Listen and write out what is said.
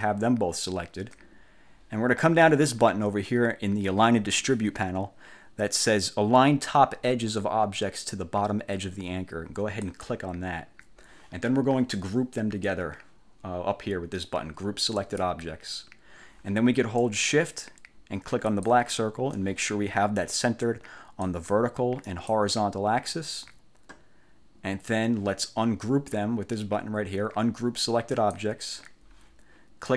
have them both selected. And we're going to come down to this button over here in the Align and Distribute panel that says Align Top Edges of Objects to the Bottom Edge of the Anchor. Go ahead and click on that. And then we're going to group them together up here with this button, Group Selected Objects. And then we can hold Shift and click on the black circle and make sure we have that centered on the vertical and horizontal axis. And then let's ungroup them with this button right here, Ungroup Selected Objects.